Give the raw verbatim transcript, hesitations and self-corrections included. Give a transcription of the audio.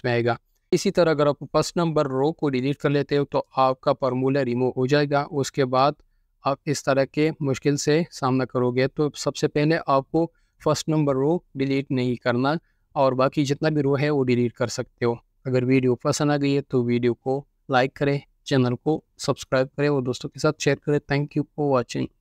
में आएगा। इसी तरह अगर आप फर्स्ट नंबर रो को डिलीट कर लेते हो तो आपका फार्मूला रिमूव हो जाएगा। उसके बाद आप इस तरह के मुश्किल से सामना करोगे। तो सबसे पहले आपको फर्स्ट नंबर रो डिलीट नहीं करना और बाकी जितना भी रो है वो डिलीट कर सकते हो। अगर वीडियो पसंद आ गई है तो वीडियो को लाइक करें, चैनल को सब्सक्राइब करें और दोस्तों के साथ शेयर करें। Thank you for watching.